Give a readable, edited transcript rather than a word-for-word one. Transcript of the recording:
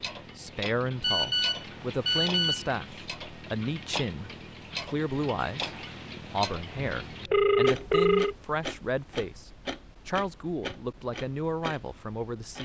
Spare and tall, with a flaming mustache, a neat chin, clear blue eyes, auburn hair, and a thin, fresh red face, Charles Gould looked like a new arrival from over the sea.